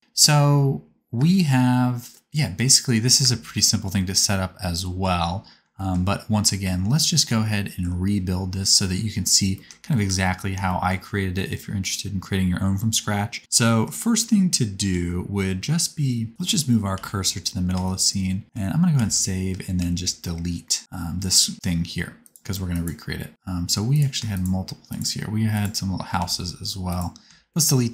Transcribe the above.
So we have, basically this is a pretty simple thing to set up as well. But once again, let's just go ahead and rebuild this so that you can see kind of exactly how I created it if you're interested in creating your own from scratch. So first thing to do would just be, let's just move our cursor to the middle of the scene, and I'm gonna go ahead and save and then just delete this thing here, because we're gonna recreate it. So we actually had multiple things here. We had some little houses as well. Let's delete